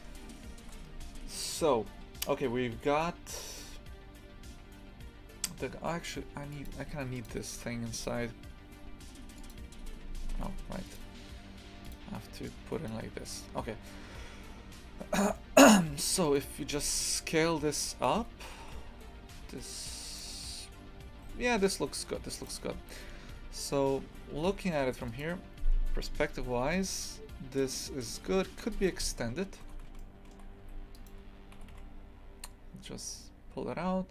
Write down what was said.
So, okay, we've got the actually I kind of need this thing inside. Oh, right. I have to put it like this. Okay. So if you just scale this up, this, yeah, this looks good. This looks good. So looking at it from here, perspective-wise, this is good. Could be extended. Just pull it out.